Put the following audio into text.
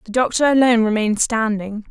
The doctor alone remained standing.